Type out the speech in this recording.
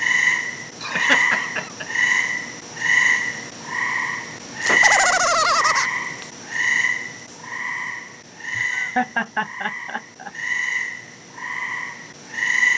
(no speech)